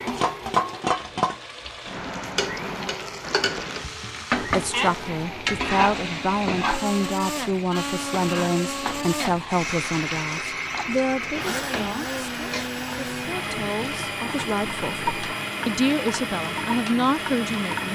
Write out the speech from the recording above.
It struck her. She felt a violent pain dart through one of her slender limbs and fell helpless on the grass. The biggest claws, the flat toes of his right foot. Dear Isabella, I have not heard you make